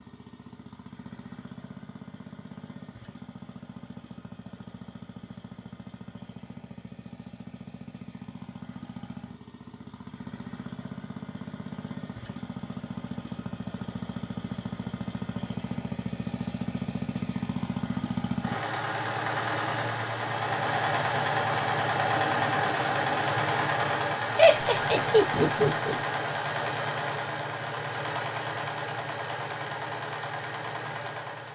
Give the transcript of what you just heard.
(no speech)